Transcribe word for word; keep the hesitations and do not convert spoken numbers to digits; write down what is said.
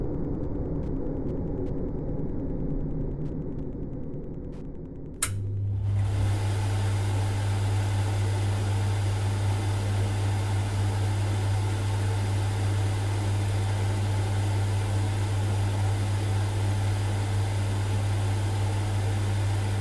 (no speech)